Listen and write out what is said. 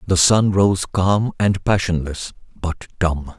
The sun rose calm and passionless, but dumb.